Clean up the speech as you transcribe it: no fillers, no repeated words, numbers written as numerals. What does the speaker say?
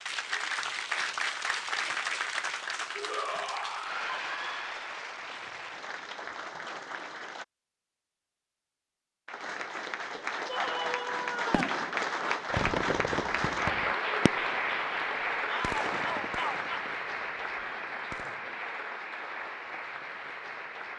(no speech)